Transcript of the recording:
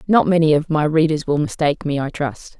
Not many of my readers will mistake me, I trust.